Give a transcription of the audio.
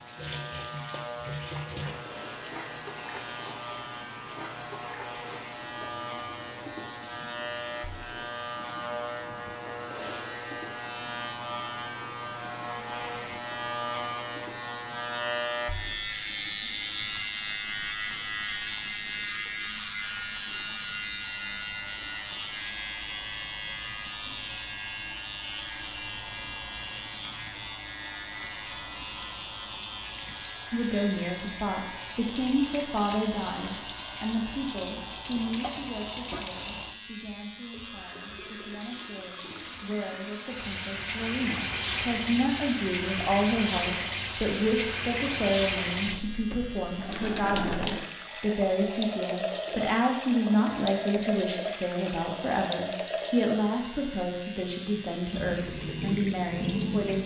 would go near to Thoth, the king their father died, and the people who needed to worship there began to inquire with one accord, where was the Princess Florina? Troutina agreed with all her heart, but wished that the ceremony should be performed at her godmother, the fairy Sepia. But as he was not likely to wish to stay about forever, he at last proposed that they should descend to earth and be married, where they